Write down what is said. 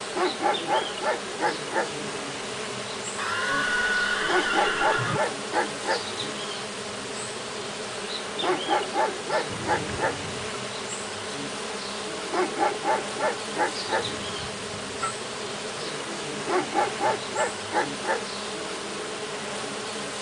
(no speech)